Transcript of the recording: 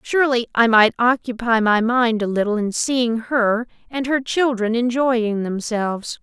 Surely I might occupy my mind a little in seeing her and her children enjoying themselves.